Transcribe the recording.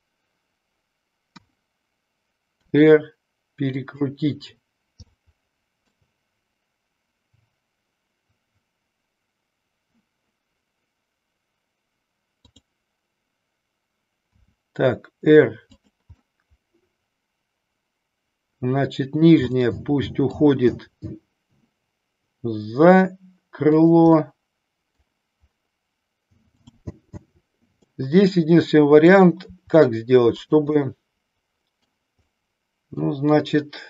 R перекрутить. Так, R. Значит, нижняя пусть уходит за крыло. Здесь единственный вариант, как сделать, чтобы, ну, значит,